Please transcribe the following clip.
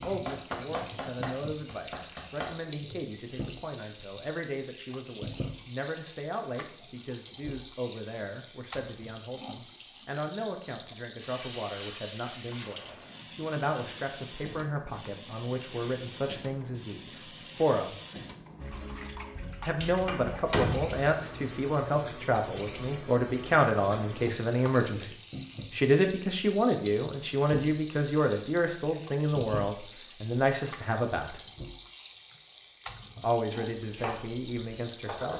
August wore sent a note of advice, recommending Katie to take the quinine pill every day that she was away, never to stay out late, because zoos over there were said to be unwholesome, and on no account to drink a drop of water which had not been boiled. She went about with scraps of paper in her pocket on which were written such things as these. Foro. Have no one but a couple of old aunts too feeble in health to travel with me, or to be counted on in case of any emergency. She did it because she wanted you, and she wanted you because you are the dearest old thing in the world, and the nicest to have about. Always ready to defend Katie even against herself,